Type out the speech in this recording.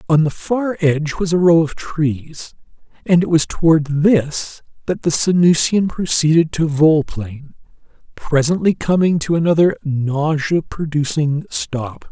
On the far edge was a row of trees, and it was toward this that the Sanusian proceeded to volplane, presently coming to another nausea-producing stop.